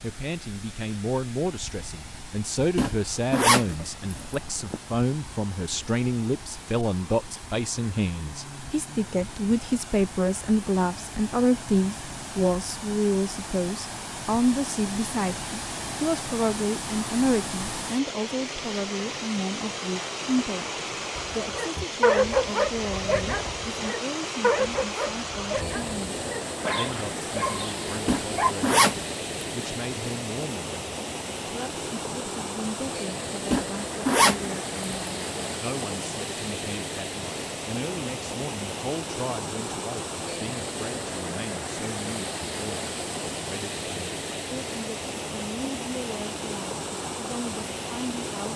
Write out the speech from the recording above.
Her panting became more and more distressing, and so did her sad moans, and flecks of foam from her straining lips fell on Dot's face and hands. His ticket, with his papers and gloves and other things, was, we will suppose, on the seat beside him. He was probably an American, and also probably a man of weak intellect. The excessive feeling of the railway is an early symptom in some forms of illness. Then Dot's fatigues ran over, which made her more nervous. Perhaps it would have been better for that once the period in life. No one slept in the camp that night, and early next morning the whole tribe went to work, being afraid to remain so near to the water. Ready to go. It ended up a new year of life, as long as I find this out